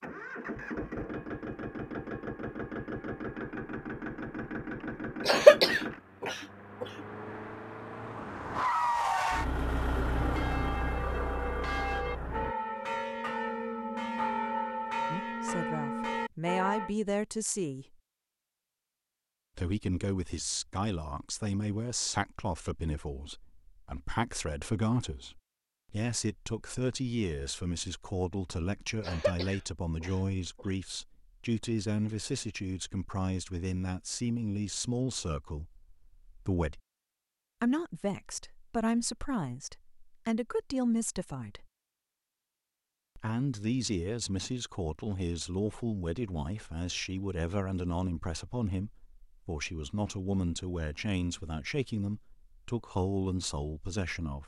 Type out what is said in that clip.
said Ralph. May I be there to see? Though he can go with his skylarks, they may wear sackcloth for pinafores and packthread for garters. Yes, it took 30 years for Mrs. Caudle to lecture and dilate upon the joys, griefs, duties and vicissitudes comprised within that seemingly small circle, the wedding. I'm not vexed, but I'm surprised, and a good deal mystified. And these years Mrs. Caudle, his lawful wedded wife, as she would ever and anon impress upon him, for she was not a woman to wear chains without shaking them, took whole and sole possession of.